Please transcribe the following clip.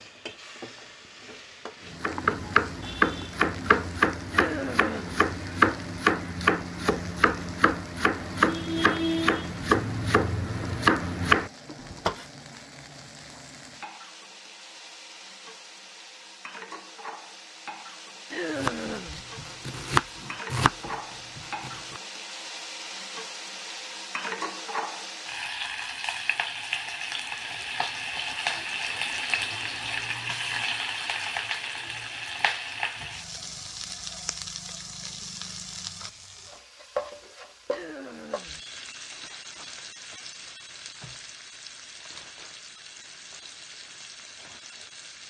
(no speech)